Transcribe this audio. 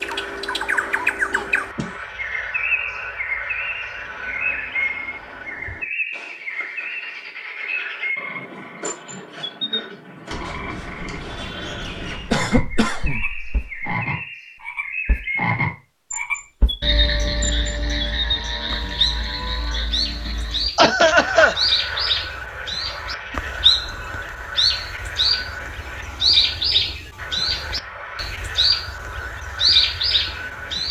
(no speech)